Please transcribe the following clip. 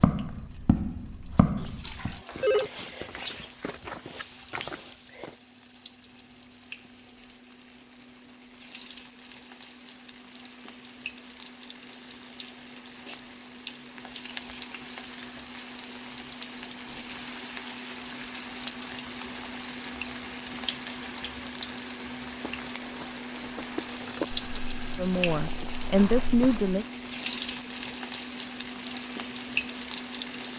For more, and this new delicious